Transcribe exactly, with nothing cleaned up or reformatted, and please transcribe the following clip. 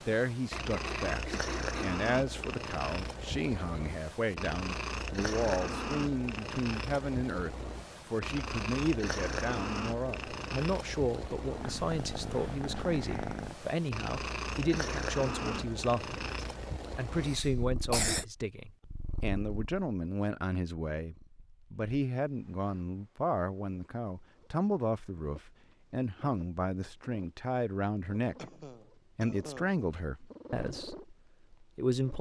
There he stuck fast, and as for the cow, she hung halfway down the wall, swinging between heaven and earth, for she could neither get down nor up. I'm not sure but what the scientists thought he was crazy, but anyhow, he didn't catch on to what he was laughing at, and pretty soon went on with his digging. And the gentleman went on his way, but he hadn't gone far when the cow tumbled off the roof and hung by the string tied round her neck, and it strangled her. As it was impossible